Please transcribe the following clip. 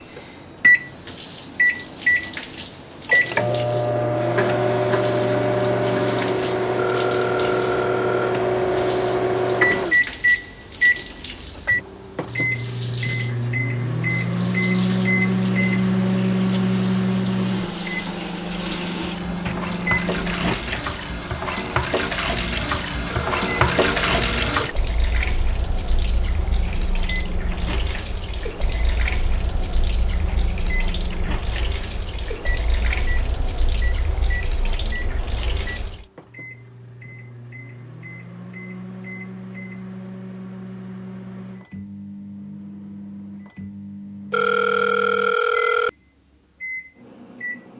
(no speech)